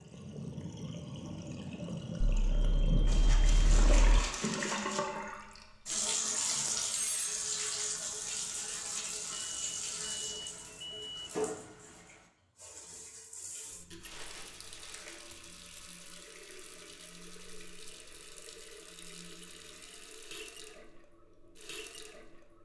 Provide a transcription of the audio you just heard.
(no speech)